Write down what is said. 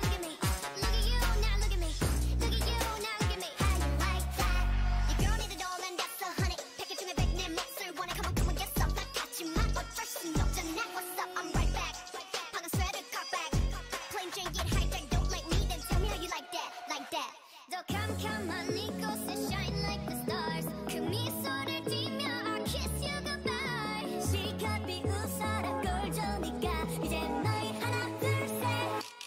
(no speech)